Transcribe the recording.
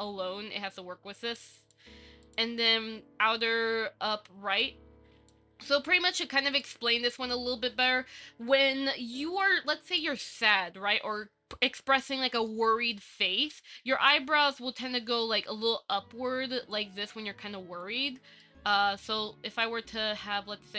alone. It has to work with this. And then outer up right. So pretty much to kind of explain this one a little bit better, when you are, let's say you're sad, right, or expressing like a worried face, your eyebrows will tend to go like a little upward like this when you're kind of worried. So if I were to have, let's say,